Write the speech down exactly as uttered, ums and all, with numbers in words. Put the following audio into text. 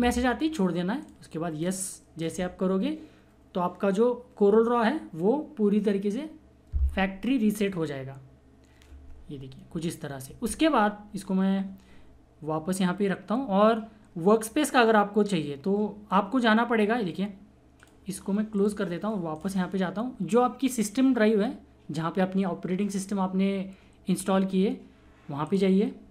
Message आती है छोड़ देना है। उसके बाद यस जैसे आप करोगे तो आपका जो कोरल ड्रॉ है वो पूरी तरीके से फैक्ट्री रीसेट हो जाएगा। ये देखिए कुछ इस तरह से। उसके बाद इसको मैं वापस यहाँ पे रखता हूँ और वर्कस्पेस का अगर आपको चाहिए तो आपको जाना पड़ेगा। ये देखिए इसको मैं क्लोज़ कर देता हूँ, वापस यहाँ पे जाता हूँ। जो आपकी सिस्टम ड्राइव है जहाँ पे अपनी ऑपरेटिंग सिस्टम आपने इंस्टॉल की है वहाँ पे जाइए।